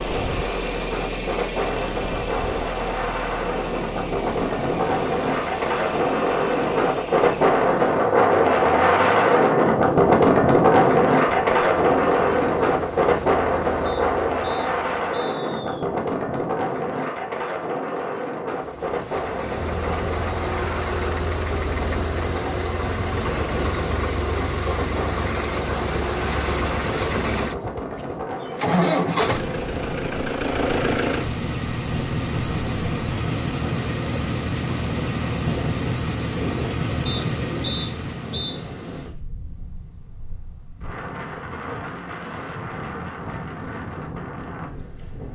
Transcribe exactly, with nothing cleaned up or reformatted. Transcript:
(no speech)